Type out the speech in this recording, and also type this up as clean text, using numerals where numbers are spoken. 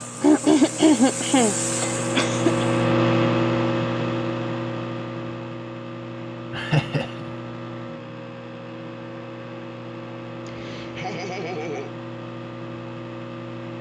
(no speech)